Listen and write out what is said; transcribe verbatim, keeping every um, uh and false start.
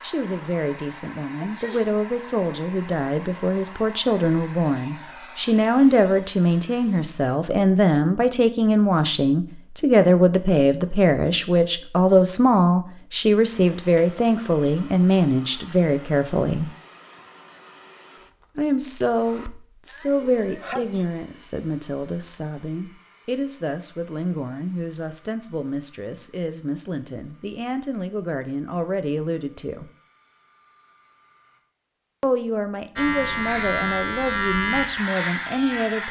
She was a very decent woman, the widow of a soldier who died before his poor children were born. She now endeavored to maintain herself and them by taking in washing, together with the pay of the parish, which, although small, she received very thankfully and managed very carefully. "I am so, so very ignorant," said Matilda, sobbing. It is thus with Llangorren, whose ostensible mistress is Miss Linton, the aunt and legal guardian already alluded to. "Oh, you are my English mother, and I love you much more than any other